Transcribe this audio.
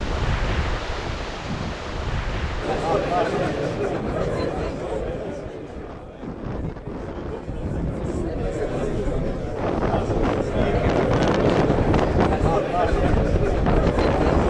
(no speech)